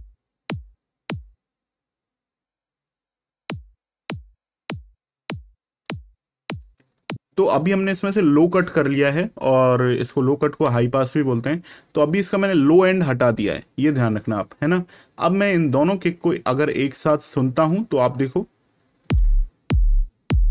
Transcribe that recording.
तो अभी हमने इसमें से लो कट कर लिया है और इसको लो कट को हाई पास भी बोलते हैं। तो अभी इसका मैंने लो एंड हटा दिया है, ये ध्यान रखना आप, है ना। अब मैं इन दोनों किक को अगर एक साथ सुनता हूं तो आप देखो